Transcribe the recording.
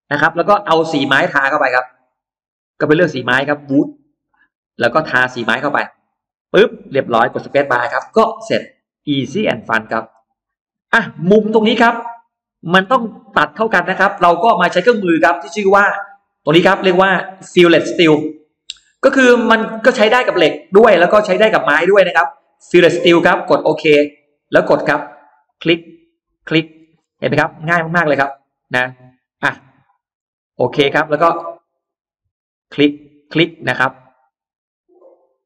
นะครับแล้วก็เอาสีไม้ทาเข้าไปครับก็ไปเลือกสีไม้ครับวูดแล้วก็ทาสีไม้เข้าไปปึ๊บเรียบร้อยกดสเปซบาร์ครับก็เสร็จ easy and fun ครับมุมตรงนี้ครับมันต้องตัดเข้ากันนะครับเราก็มาใช้เครื่องมือครับที่ชื่อว่าตรงนี้ครับเรียกว่า fillet steel ก็คือมันก็ใช้ได้กับเหล็กด้วยแล้วก็ใช้ได้กับไม้ด้วยนะครับ fillet steel ครับกดโอเคแล้วกดครับคลิกเห็นไหมครับง่ายมากๆเลยครับนะโอเคครับแล้วก็คลิกนะครับ